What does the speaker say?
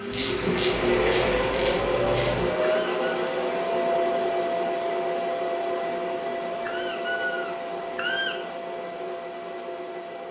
(no speech)